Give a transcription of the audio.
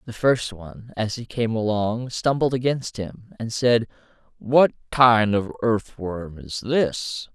The first one, as he came along, stumbled against him and said, "What kind of earthworm is this?"